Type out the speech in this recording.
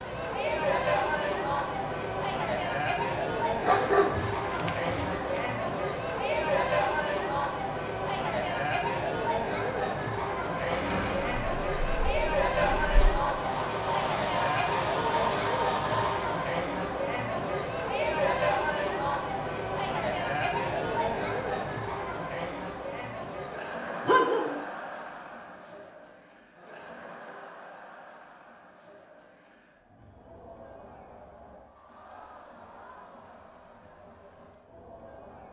(no speech)